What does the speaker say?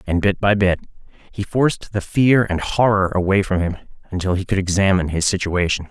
and bit by bit, he forced the fear and horror away from him until he could examine his situation.